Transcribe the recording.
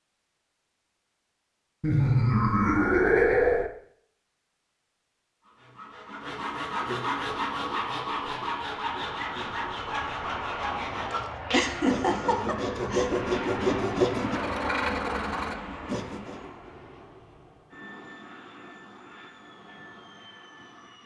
(no speech)